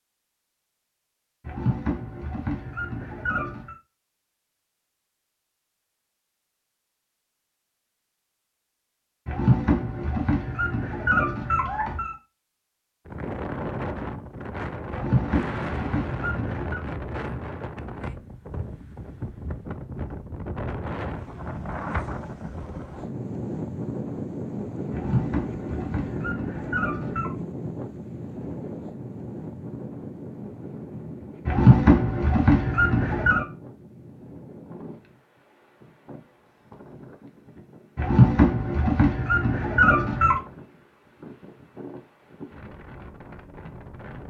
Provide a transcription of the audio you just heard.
(no speech)